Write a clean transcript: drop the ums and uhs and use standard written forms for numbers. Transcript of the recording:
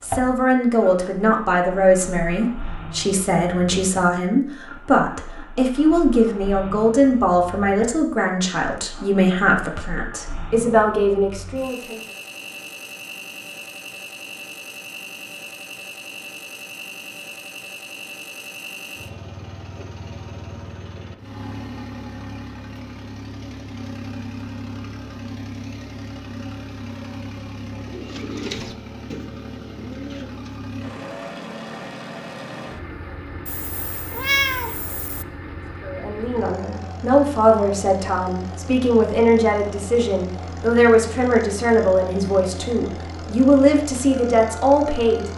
"Silver and gold could not buy the rosemary," she said when she saw him, "but if you will give me your golden ball for my little grandchild, you may have the plant." Isabel gave an extreme attention. "No, father," said Tom, speaking with energetic decision, though there was tremor discernible in his voice too. "You will live to see the debts all paid.